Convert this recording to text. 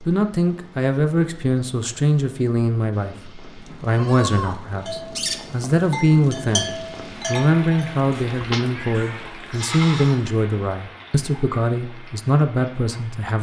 I do not think I have ever experienced so strange a feeling in my life, or I am wiser now perhaps. Instead of being with them, remembering how they have been employed and seeing them enjoy the ride. Mr. Bugatti is not a bad person to have